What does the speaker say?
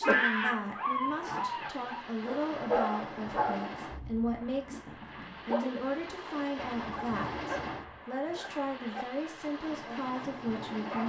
given that, we must talk a little about earthquakes and what makes them. And in order to find out that, let us try the very simplest cause of which we can